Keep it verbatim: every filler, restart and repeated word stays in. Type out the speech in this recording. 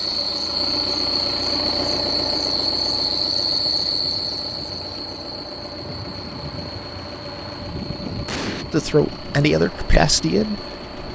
To throw any other capacity in?